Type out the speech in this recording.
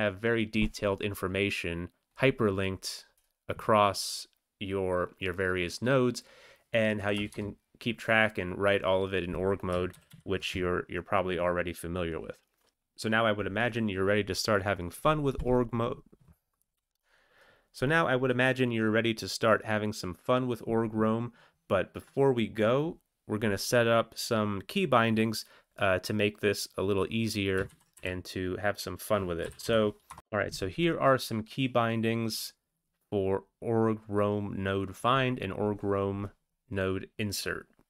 have very detailed information hyperlinked across your various nodes, and how you can keep track and write all of it in org mode, which you're probably already familiar with. So now I would imagine you're ready to start having fun with org mode. So now I would imagine you're ready to start having some fun with org roam, but before we go, we're going to set up some key bindings to make this a little easier and to have some fun with it. So, all right, so here are some key bindings for org roam node find and org roam node insert.